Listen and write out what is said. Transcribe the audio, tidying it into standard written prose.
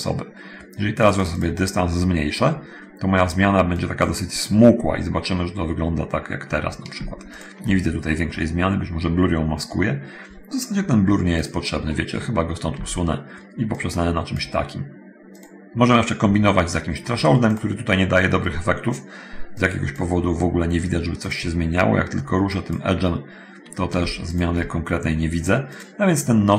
osoby. Jeżeli teraz ja sobie dystans zmniejszę, to moja zmiana będzie taka dosyć smukła i zobaczymy, że to wygląda tak jak teraz na przykład. Nie widzę tutaj większej zmiany, być może blur ją maskuje. W zasadzie ten blur nie jest potrzebny, wiecie, chyba go stąd usunę i poprzestanę na czymś takim. Możemy jeszcze kombinować z jakimś thresholdem, który tutaj nie daje dobrych efektów. Z jakiegoś powodu w ogóle nie widać, żeby coś się zmieniało. Jak tylko ruszę tym edge'em, to też zmiany konkretnej nie widzę. A więc ten nos